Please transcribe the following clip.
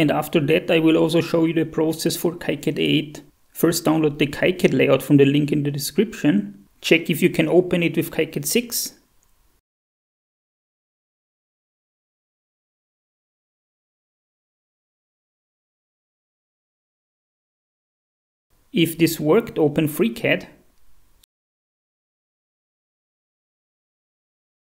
And after that, I will also show you the process for KiCad 8. First, download the KiCad layout from the link in the description. Check if you can open it with KiCad 6. If this worked, open FreeCAD.